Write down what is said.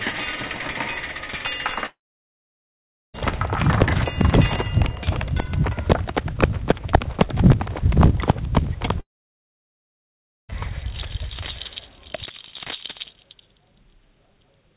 (no speech)